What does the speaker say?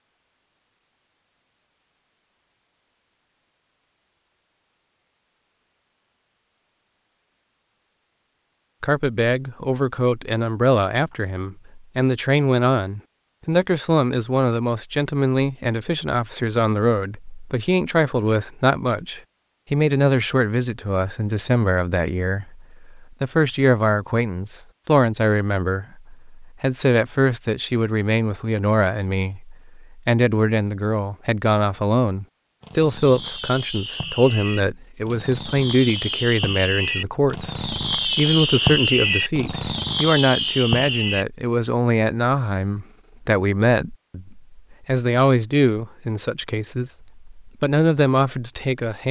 carpetbag, overcoat, and umbrella after him, and the train went on. Conductor Slum is one of the most gentlemanly and efficient officers on the road, but he ain't trifled with, not much. He made another short visit to us in December of that year. The first year of our acquaintance, Florence, I remember, had said at first that she would remain with Leonora and me, and Edward and the girl had gone off alone. Still, Philip's conscience told him that it was his plain duty to carry the matter into the courts, even with the certainty of defeat. You are not to imagine that it was only at Nauheim that we met, as they always do in such cases, but none of them offered to take a hand